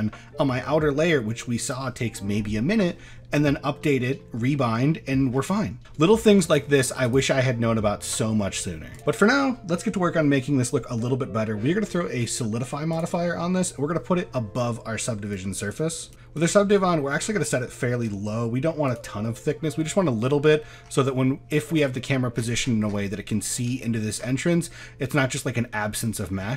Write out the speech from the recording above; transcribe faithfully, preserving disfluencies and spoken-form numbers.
on my outer layer, which we saw takes maybe a minute, and then update it, rebind, and we're fine. Little things like this I wish I had known about so much sooner. But for now, let's get to work on making this look a little bit better. We're gonna throw a solidify modifier on this, and we're gonna put it above our subdivision surface. With our subdiv on, we're actually gonna set it fairly low. We don't want a ton of thickness, we just want a little bit, so that when if we have the camera positioned in a way that it can see into this entrance, it's not just like an absence of mesh.